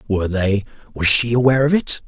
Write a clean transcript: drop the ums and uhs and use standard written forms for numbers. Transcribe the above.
Were they? Was she aware of it?